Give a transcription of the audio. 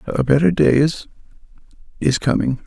A better day is coming.